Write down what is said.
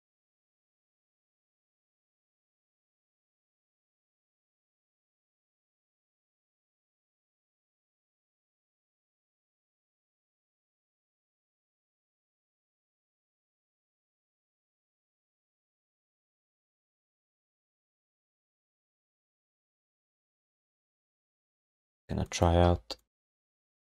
Gonna try out